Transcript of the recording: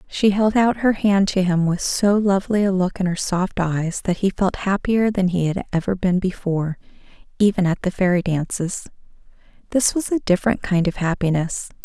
She held out her hand to him with so lovely a look in her soft eyes that he felt happier than he had ever been before, even at the fairy dances. This was a different kind of happiness,